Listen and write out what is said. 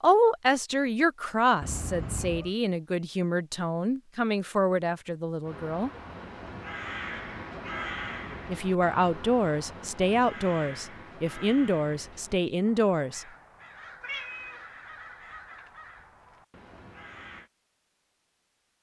"Oh, Esther, you're cross," said Sadie in a good-humored tone, coming forward after the little girl. "If you are outdoors, stay outdoors. If indoors, stay indoors."